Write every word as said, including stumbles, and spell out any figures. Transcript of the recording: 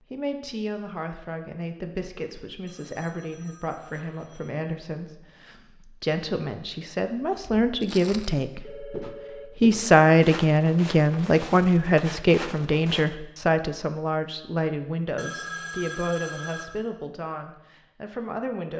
He made tea on the hearthrug, and ate the biscuits which Missus Aberdeen had brought for him up from Anderson's. "Gentlemen," she said, "must learn to give and take." He sighed again and again, like one who had escaped from danger, sighed to some large lighted windows, the abode of a hospitable dawn, and from other windows